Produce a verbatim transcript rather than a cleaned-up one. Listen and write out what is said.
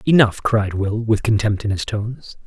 "Enough," cried Will, with contempt in his tones.